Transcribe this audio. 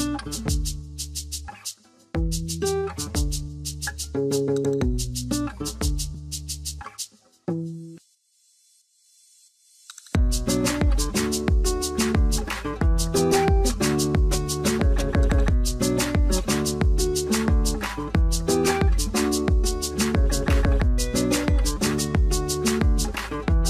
(no speech)